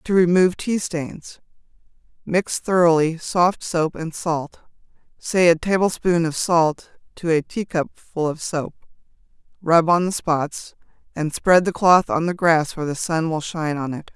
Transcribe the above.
To remove tea stains, mix thoroughly soft soap and salt. Say a tablespoon of salt to a teacup full of soap. Rub on the spots and spread the cloth on the grass where the sun will shine on it.